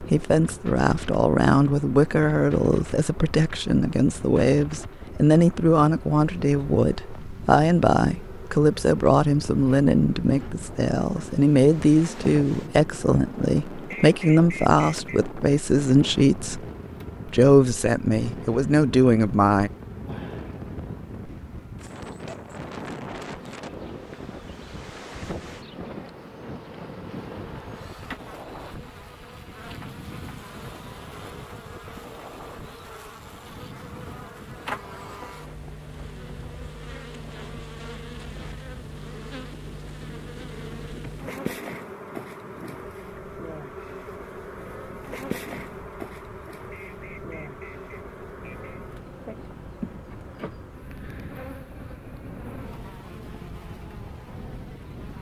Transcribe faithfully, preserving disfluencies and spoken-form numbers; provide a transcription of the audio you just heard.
He fenced the raft all round with wicker hurdles as a protection against the waves, and then he threw on a quantity of wood. By and by, Calypso brought him some linen to make the sails, and he made these too excellently, making them fast with braces and sheets. Jove sent me. It was no doing of mine.